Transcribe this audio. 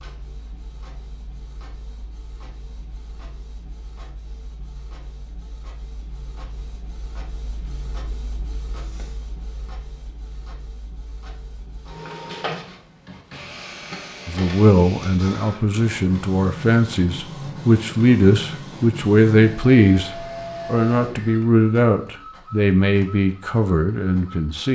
The will and in opposition to our fancies, which lead us which way they please, are not to be rooted out. They may be covered and concealed,